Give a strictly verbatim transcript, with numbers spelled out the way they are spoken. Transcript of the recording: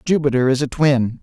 Jupiter is a twin.